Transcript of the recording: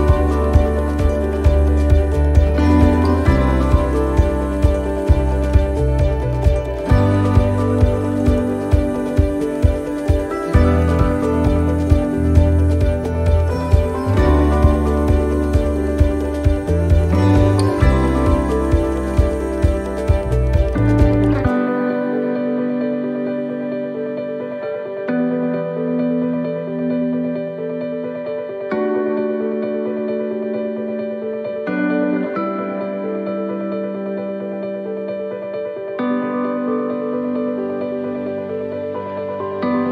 (no speech)